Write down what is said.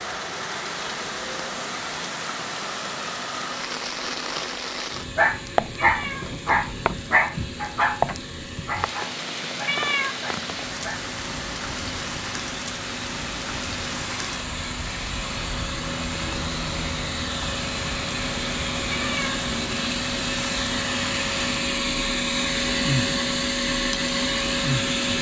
(no speech)